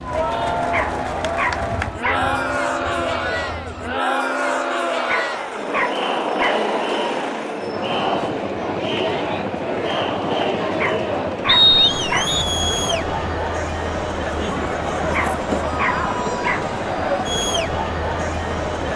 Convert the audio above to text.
(no speech)